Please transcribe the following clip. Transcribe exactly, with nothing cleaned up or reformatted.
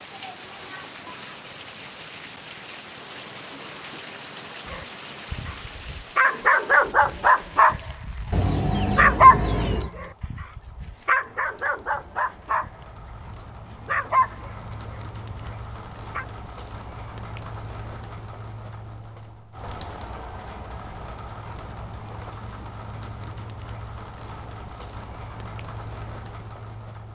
(no speech)